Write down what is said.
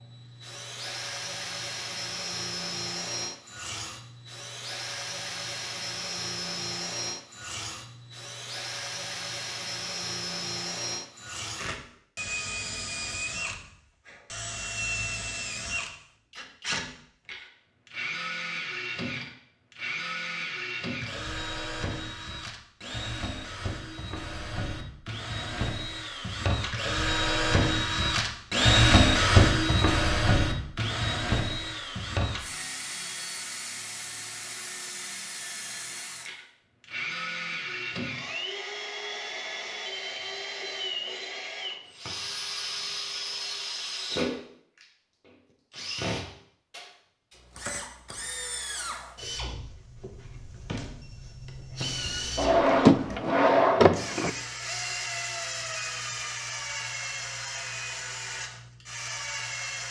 (no speech)